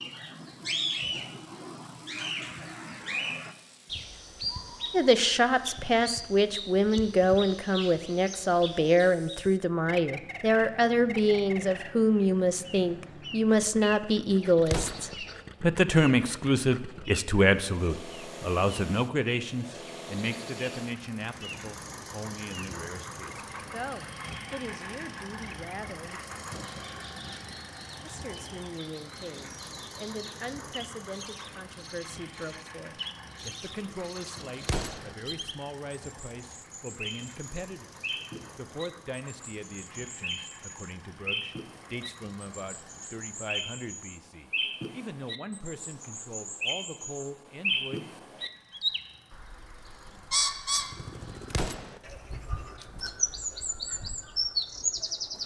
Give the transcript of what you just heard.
The shops past which women go and come with necks all bare and through the mire. There are other beings of whom you must think. You must not be egoists. But the term exclusive is too absolute, allows of no gradations, and makes the definition applicable only in the rarest cases. Go. It is your duty rather. Sisters reunion came, and an unprecedented controversy broke forth. If the control is slight, a very small rise of price will bring in competitors. The fourth dynasty of the Egyptians, according to Grudge, dates from about 3500 BC. Even though one person controlled all the coal and wood,